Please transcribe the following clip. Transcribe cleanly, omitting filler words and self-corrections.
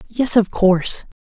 Yes, of course.